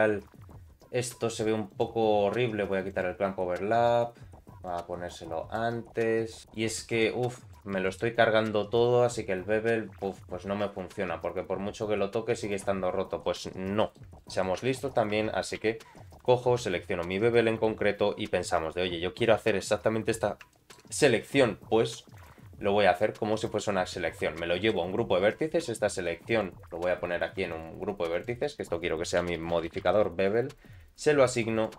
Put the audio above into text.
Esto se ve un poco horrible. Voy a quitar el clamp overlap. Voy a ponérselo antes. Y es que, me lo estoy cargando todo, así que el bevel, pues no me funciona. Porque por mucho que lo toque sigue estando roto. Pues no. Seamos listos también, así que cojo, selecciono mi bevel en concreto y pensamos de, oye, yo quiero hacer exactamente esta selección. Pues lo voy a hacer como si fuese una selección. Me lo llevo a un grupo de vértices. Esta selección lo voy a poner aquí en un grupo de vértices, que esto quiero que sea mi modificador bevel. Se lo asigno